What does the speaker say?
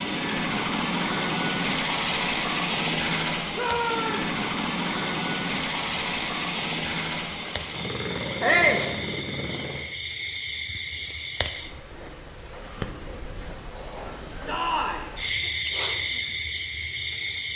Die!